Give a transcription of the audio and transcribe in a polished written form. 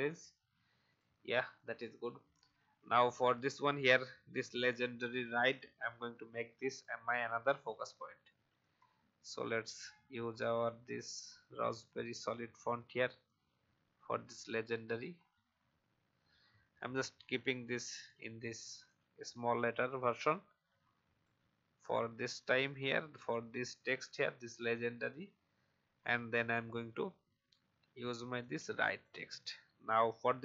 is, yeah, that is good. Now for this one here, this legendary ride, I'm going to make this my another focus point. So let's use our this Raspberry solid font here for this legendary. I'm just keeping this in this small letter version for this time here, for this text here, this legendary, and then I'm going to use my this right text. Now for